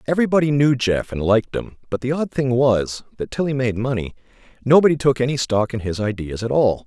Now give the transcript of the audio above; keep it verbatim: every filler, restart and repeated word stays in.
Everybody knew Jeff and liked him, but the odd thing was that till he made money, nobody took any stock in his ideas at all.